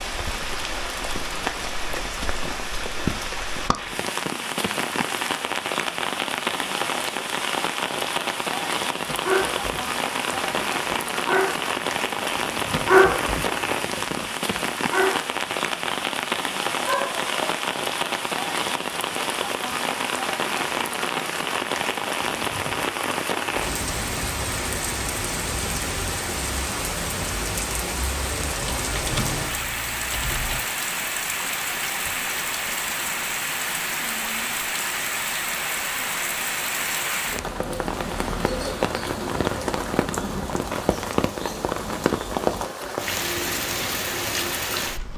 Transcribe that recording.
(no speech)